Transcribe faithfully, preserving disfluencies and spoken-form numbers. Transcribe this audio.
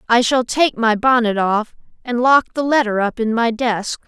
I shall take my bonnet off and lock the letter up in my desk.